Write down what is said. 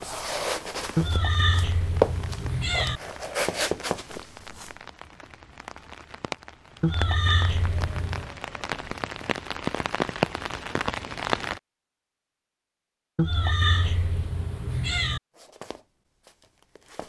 (no speech)